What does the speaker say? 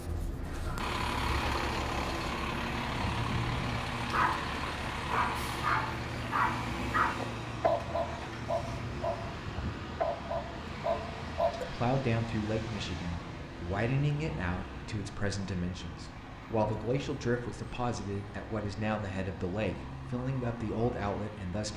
Plowed down through Lake Michigan, widening it out to its present dimensions, while the glacial drift was deposited at what is now the head of the lake, filling up the old outlet and thus